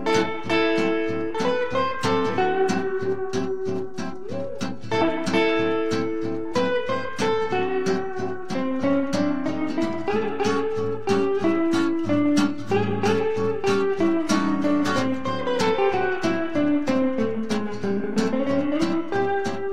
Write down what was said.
(no speech)